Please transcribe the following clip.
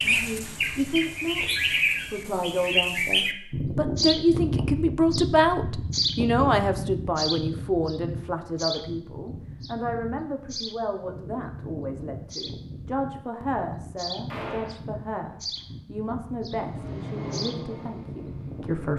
You think not? Replied old Arthur. But don't you think it can be brought about? You know I have stood by when you fawned and flattered other people, and I remember pretty well what that always led to. Judge for her, sir, judge for her. You must know best, and she will live to thank you. Your first